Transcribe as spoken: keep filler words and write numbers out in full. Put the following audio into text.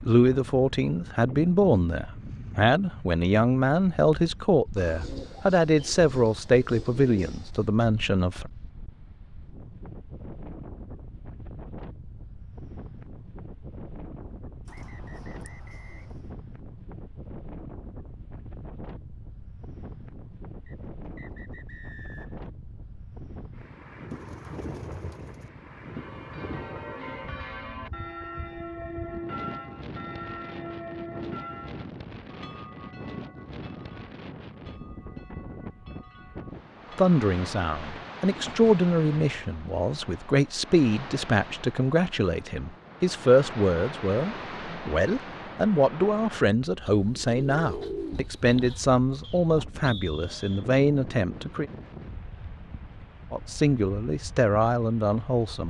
Louis the Fourteenth had been born there, had, when a young man, held his court there, had added several stately pavilions to the mansion of thundering sound. An extraordinary mission was, with great speed, dispatched to congratulate him. His first words were, "Well, and what do our friends at home say now?" Expended sums almost fabulous in the vain attempt to create what's singularly sterile and unwholesome.